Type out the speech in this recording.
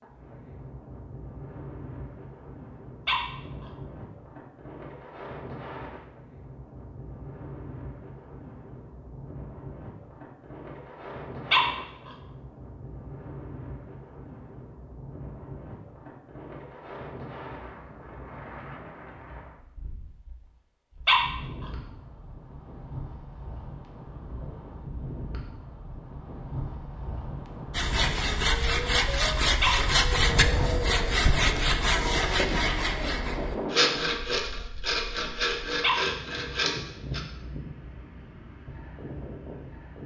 (no speech)